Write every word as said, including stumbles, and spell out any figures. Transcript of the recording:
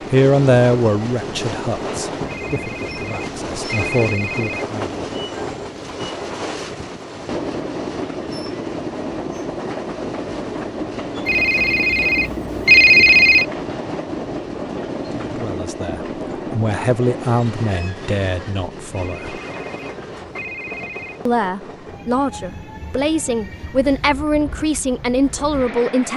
Here and there were wretched huts, difficult of access and affording good hiding. Dwellers there, and where heavily armed men dared not follow. There, larger, blazing, with an ever-increasing and intolerable intensity.